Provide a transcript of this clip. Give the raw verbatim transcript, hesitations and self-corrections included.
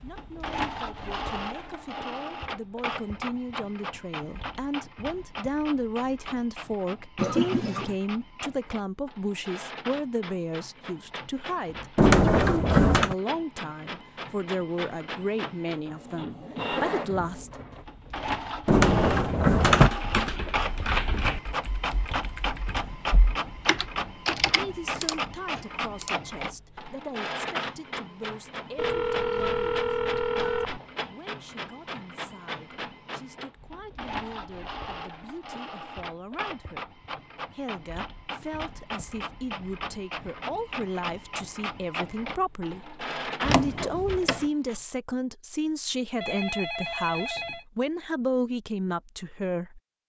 Not knowing quite what to make of it all, the boy continued on the trail and went down the right-hand fork till he came to the clump of bushes where the bears used to hide. It took a long time, for there were a great many of them, but at last I made it so tight across the chest that I expected to burst every time I breathed. But when she got inside, she stood quite bewildered at the beauty of all around her. Helga felt as if it would take her all her life to see everything properly, and it only seemed a second since she had entered the house when Habogi came up to her